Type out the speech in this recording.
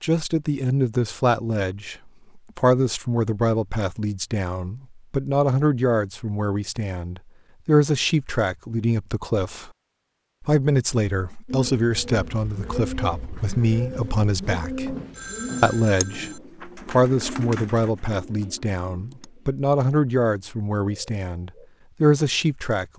Just at the end of this flat ledge, farthest from where the bridle path leads down, but not 100 yards from where we stand, there is a sheep track leading up the cliff. 5 minutes later, Elsevier stepped onto the cliff top with me upon his back. That ledge, farthest from where the bridle path leads down, but not 100 yards from where we stand, there is a sheep track